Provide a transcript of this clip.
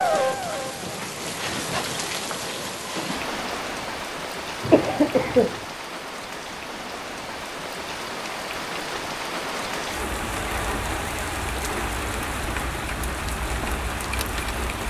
(no speech)